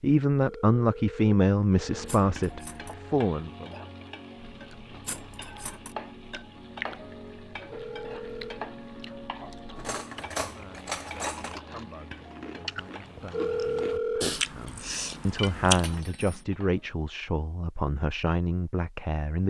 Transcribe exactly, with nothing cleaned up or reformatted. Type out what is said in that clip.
Even that unlucky female, Missus Sparsit, fallen from it. Until a hand adjusted Rachel's shawl upon her shining black hair in the